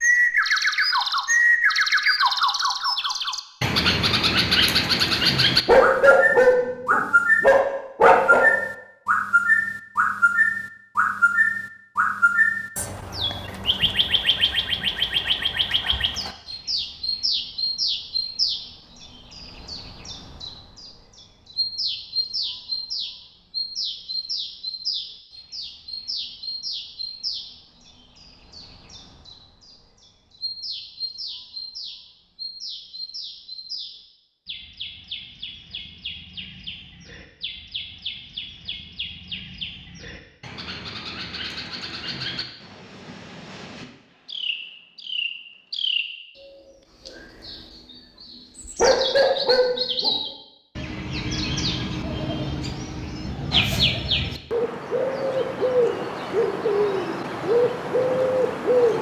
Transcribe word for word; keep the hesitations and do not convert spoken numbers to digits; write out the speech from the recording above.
(no speech)